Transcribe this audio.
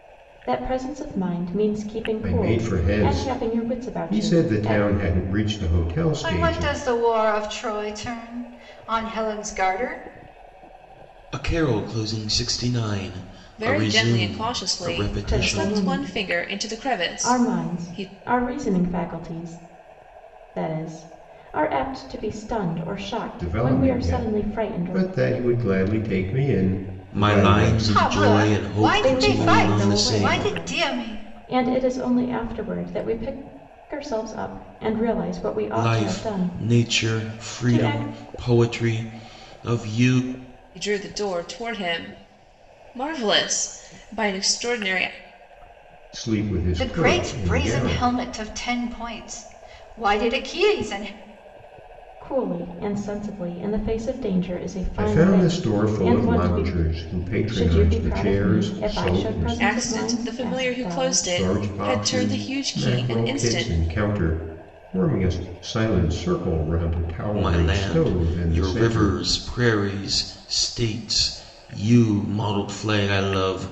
That presence of mind means keeping cool and having your wits about you. He said the town hadn't reached the hotel stage. And what does the War of Troy turn on Helen's garter? A carol closing 69. Very gently and cautiously, he slipped one finger into the crevice. Our minds, our reasoning faculties, that is, are apt to be stunned or shocked when we are suddenly frightened. But that you would gladly take me in. My lines of joy and hope. Why did they fight? Why did dear me? And it is only afterward that we pick ourselves up and realize what we ought to have done. Nature, freedom, poetry, of you. He drew the door toward him. Marvelous! By an extraordinary... Sleep with his the great brazen helmet of 10 points. Why did Achilles and... Coolly and sensibly in the face of danger is a fine thing. I found this store full of loungers who patronized the chairs, Accident, the familiar who closed it, had turned the huge key an instant. And counter, forming a silent circle round a towering stove in your rivers, prairies, states, you, mottled flag I love.